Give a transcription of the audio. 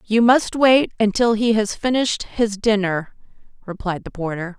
"You must wait until he has finished his dinner," replied the porter.